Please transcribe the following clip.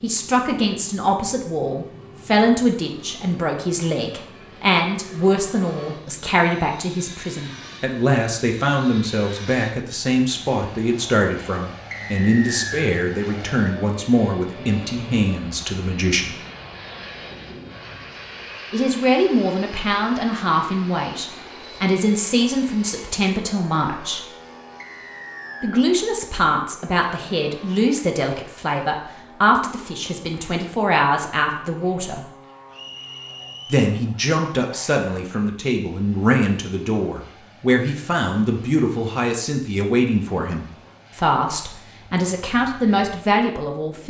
He struck against an opposite wall, fell into a ditch and broke his leg, and, worse than all, was carried back to his prison. At last they found themselves back at the same spot they had started from, and in despair they returned once more with empty hands to the magician. It is rarely more than 1.5 pounds in weight, and is in season from September till March. The glutinous parts about the head lose their delicate flavour after the fish has been 24 hours out of the water. Then he jumped up suddenly from the table and ran to the door, where he found the beautiful Hyacinthia waiting for him. Fast, and is accounted the most valuable of all fish.